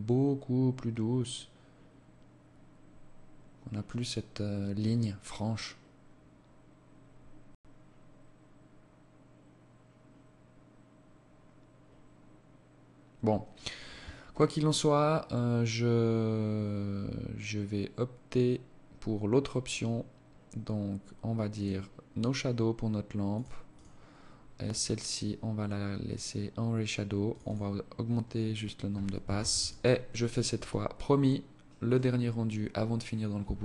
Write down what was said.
beaucoup plus douce. On n'a plus cette ligne franche. Bon, quoi qu'il en soit, je vais opter pour l'autre option. Donc, on va dire No Shadow pour notre lampe. Et celle-ci, on va la laisser en Reshadow. On va augmenter juste le nombre de passes. Et je fais cette fois, promis, le dernier rendu avant de finir dans le cours